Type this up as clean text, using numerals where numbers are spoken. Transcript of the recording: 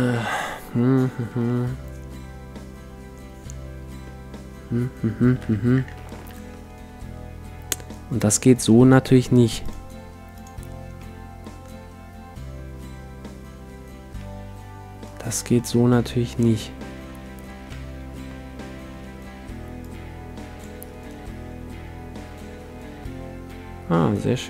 Und das geht so natürlich nicht. Das geht so natürlich nicht. Ah, sehr schön.